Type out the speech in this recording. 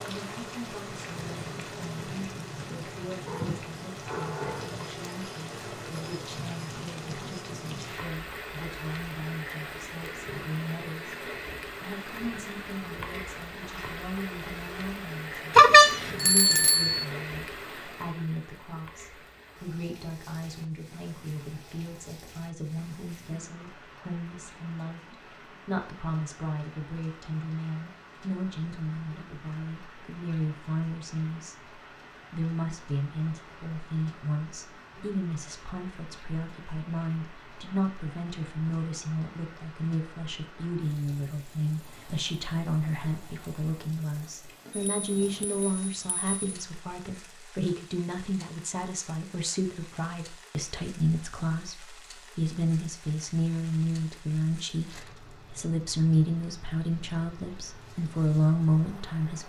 Her great dark eyes wandered blankly over the fields like the eyes of one who is desolate, homeless, and loved. Not the promised bride of a brave, tender man, nor gentleman out of the valley, but merely a farmer's niece. There must be an end to the whole thing at once. Even Mrs. Pomfret's preoccupied mind did not prevent her from noticing what looked like a new flush of beauty in the little thing, as she tied on her hat before the looking-glass. Her imagination no longer saw happiness with Arthur, for he could do nothing that would satisfy or soothe her pride. Just tightening its clasp, he is bending his face nearer and nearer to the round cheek. His lips are meeting those pouting child lips, and for a long moment time his